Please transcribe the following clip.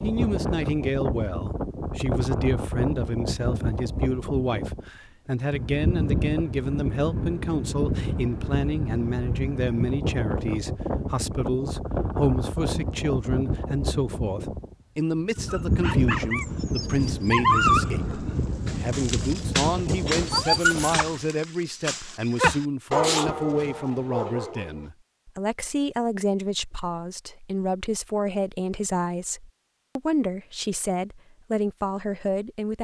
He knew Miss Nightingale well. She was a dear friend of himself and his beautiful wife, and had again and again given them help and counsel in planning and managing their many charities, hospitals, homes for sick children, and so forth. In the midst of the confusion, the prince made his escape. Having the boots on, he went 7 miles at every step, and was soon far enough away from the robbers' den. Alexey Alexandrovitch paused and rubbed his forehead and his eyes. "I wonder," she said, letting fall her hood, and without